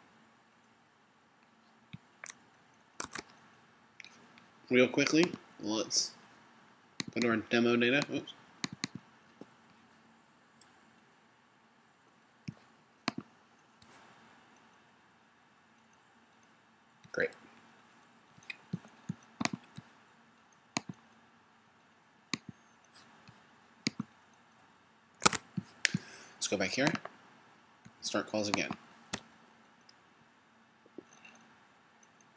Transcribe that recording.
Real quickly, let's go to our demo data. Oops. Great. Let's go back here. Start calls again.